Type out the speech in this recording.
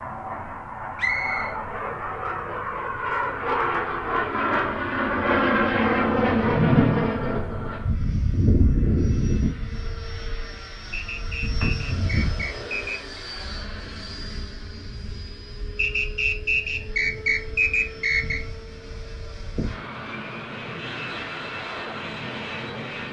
(no speech)